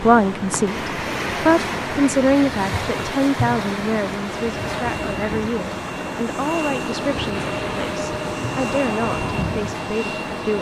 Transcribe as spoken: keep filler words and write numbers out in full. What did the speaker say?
Well, you can see. But, considering the fact that ten thousand Americans visit Stratford every year, and all write descriptions of the place, I dare not take face value of doing